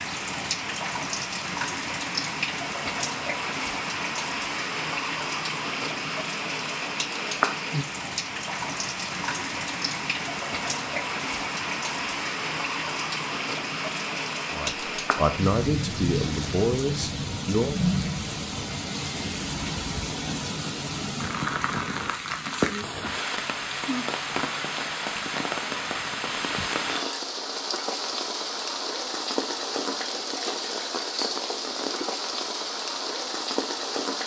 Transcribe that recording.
Ought neither to be a laborious nor